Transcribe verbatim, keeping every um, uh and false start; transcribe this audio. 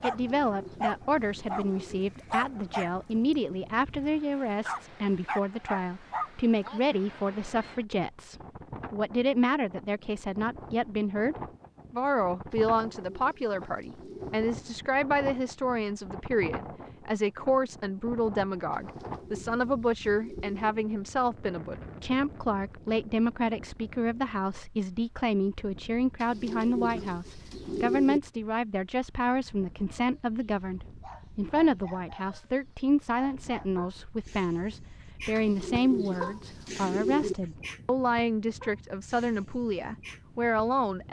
It developed that orders had been received at the jail immediately after the arrests and before the trial to make ready for the suffragettes. What did it matter that their case had not yet been heard? Varro belonged to the Popular Party and is described by the historians of the period as a coarse and brutal demagogue, the son of a butcher and having himself been a butcher. Champ Clark, late Democratic Speaker of the House, is declaiming to a cheering crowd behind the White House. Governments derive their just powers from the consent of the governed. In front of the White House, thirteen silent sentinels with banners bearing the same words are arrested. Low-lying district of southern Apulia, where alone